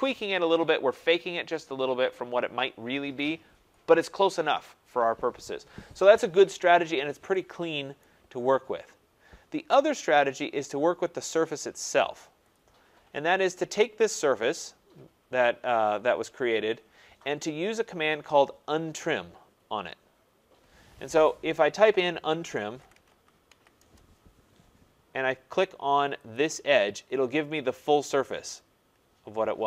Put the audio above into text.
tweaking it a little bit. We're faking it just a little bit from what it might really be, but it's close enough for our purposes. So that's a good strategy, and it's pretty clean to work with. The other strategy is to work with the surface itself, and that is to take this surface that, that was created and to use a command called untrim on it. And so if I type in untrim and I click on this edge, it'll give me the full surface of what it was.